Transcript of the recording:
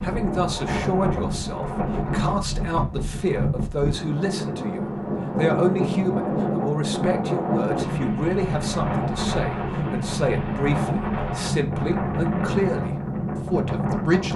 Having thus assured yourself, cast out the fear of those who listen to you. They are only human and will respect your words if you really have something to say, and say it briefly, simply and clearly. Foot of the bridge